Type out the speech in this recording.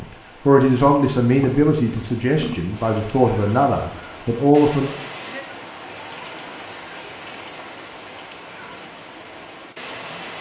For it is on this amenability to suggestion by the thought of another that all of them